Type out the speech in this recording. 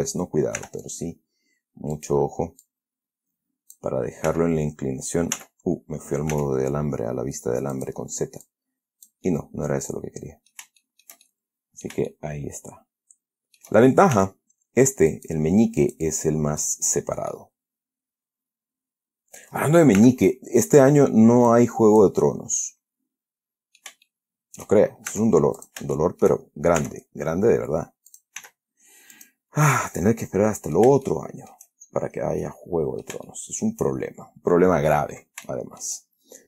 Pues no cuidado, pero sí mucho ojo para dejarlo en la inclinación. Me fui al modo de alambre, a la vista de alambre con Z. Y no era eso lo que quería. Así que ahí está. La ventaja, el meñique es el más separado. Hablando de meñique, este año no hay Juego de Tronos. No creas, es un dolor pero grande de verdad. Tener que esperar hasta el otro año para que haya Juego de Tronos. Es un problema grave, además.